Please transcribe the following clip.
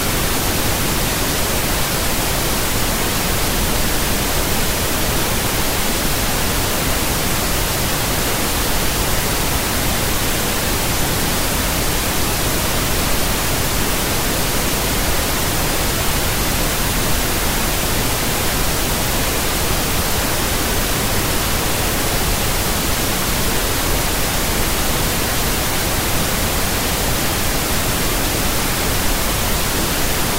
(no speech)